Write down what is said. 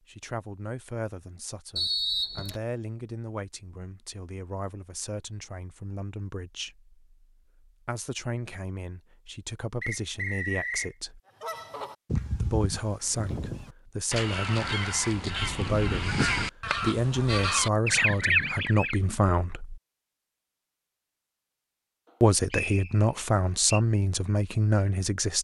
She travelled no further than Sutton, and there lingered in the waiting room till the arrival of a certain train from London Bridge. As the train came in, she took up a position near the exit. The boy's heart sank. The sailor had not been deceived in his forebodings. The engineer, Cyrus Harding, had not been found. Was it that he had not found some means of making known his existence?